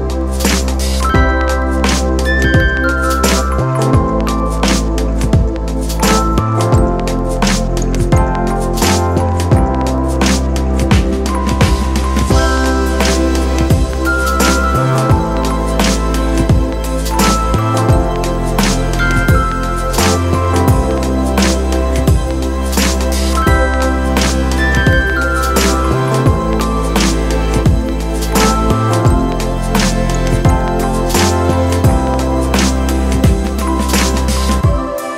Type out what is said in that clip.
(no speech)